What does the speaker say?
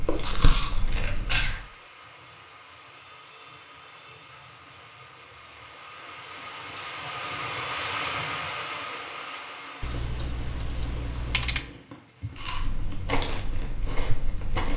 (no speech)